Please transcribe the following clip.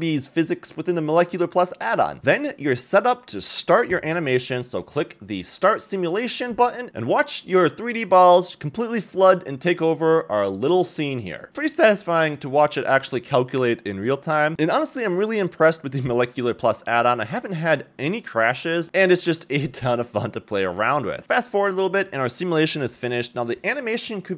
B's physics within the Molecular Plus add-on. Then you're set up to start your animation, so click the Start Simulation button and watch your 3D balls completely flood and take over our little scene here. Pretty satisfying to watch it actually calculate in real time. And honestly, I'm really impressed with the Molecular Plus add-on. I haven't had any crashes, and it's just a ton of fun to play around with. Fast forward a little bit, and our simulation is finished. Now the animation could